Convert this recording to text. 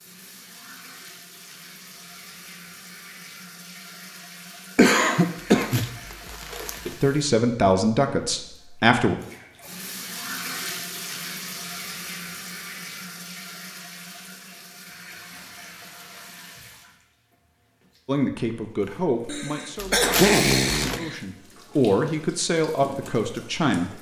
$37,000 ducats. Afterward, the Cape of Good Hope might sail across the ocean, or he could sail up the coast of China.